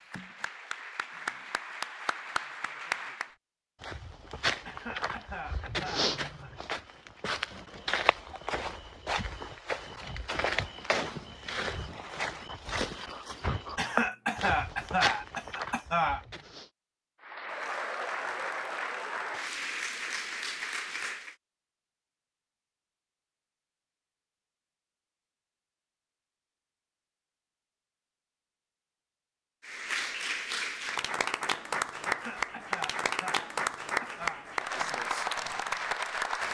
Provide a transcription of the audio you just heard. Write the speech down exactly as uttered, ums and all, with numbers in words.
(no speech)